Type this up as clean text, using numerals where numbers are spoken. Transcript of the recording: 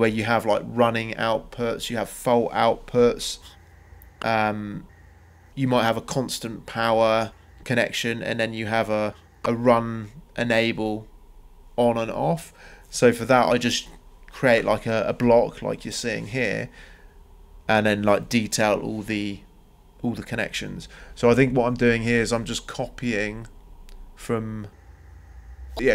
where you have like running outputs, you have fault outputs, you might have a constant power connection, and then you have a run enable on and off. So for that I just create like a block like you're seeing here, and then like detail all the connections. So I think what I'm doing here is I'm just copying from